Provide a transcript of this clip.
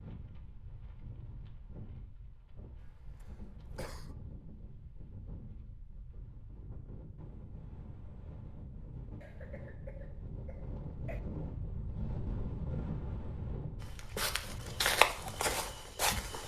(no speech)